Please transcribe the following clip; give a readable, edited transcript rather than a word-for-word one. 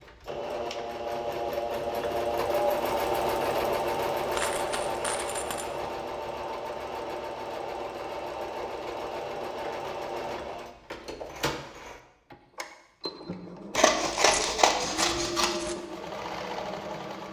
(no speech)